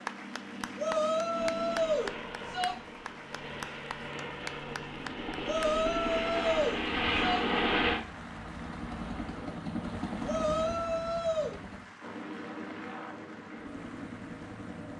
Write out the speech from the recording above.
(no speech)